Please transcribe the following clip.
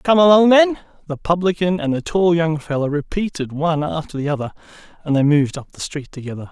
"Come along then." The publican and the tall young fellow repeated one after the other, and they moved up the street together.